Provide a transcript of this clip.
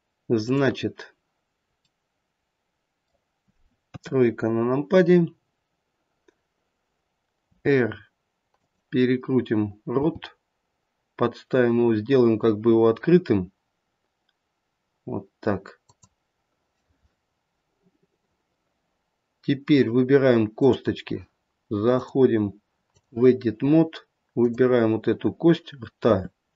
Значит, тройка на нампаде. R. Перекрутим рот. Подставим его, сделаем как бы его открытым. Вот так. Теперь выбираем косточки. Заходим в Edit Mode. Выбираем вот эту кость рта.